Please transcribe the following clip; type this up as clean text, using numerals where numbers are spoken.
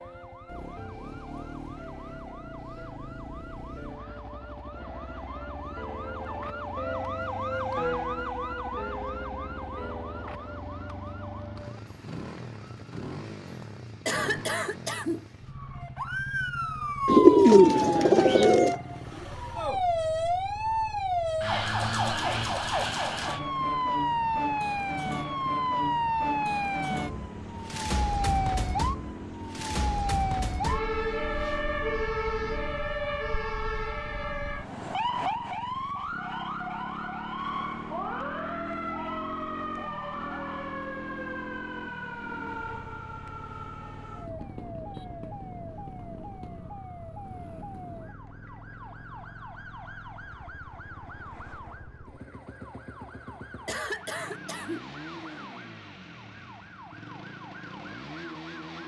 (no speech)